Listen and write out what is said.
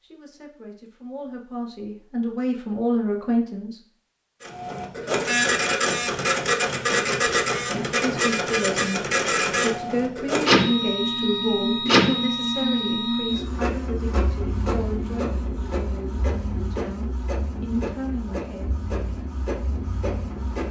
She was separated from all her party and away from all her acquaintance. This was Bulletin. But to go freely engaged to a ball did not necessarily increase either the dignity or enjoyment of staying over in town. Even turning your head